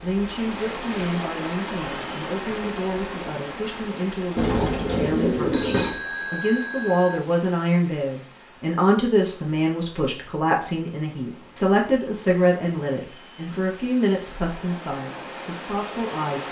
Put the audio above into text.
Ling Chu gripped the man by one hand and opening the door with the other pushed him into a room which was barely furnished. Against the wall there was an iron bed, and onto this the man was pushed, collapsing in a heap. Selected a cigarette and lit it, and for a few minutes puffed in silence, his thoughtful eyes